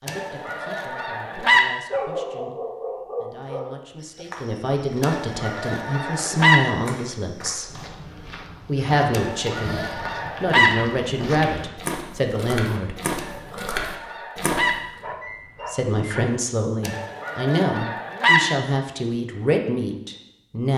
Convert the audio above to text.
I look at the teacher for the last question, and I am much mistaken if I did not detect an evil smile on his lips. "We have no chicken, not even a wretched rabbit," said the landlord. Said my friend slowly, "I know, we shall have to eat red meat now."